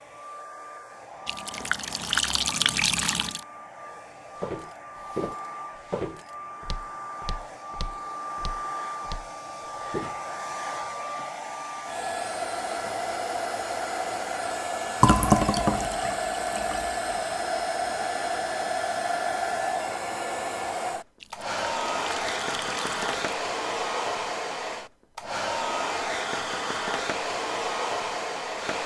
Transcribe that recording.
(no speech)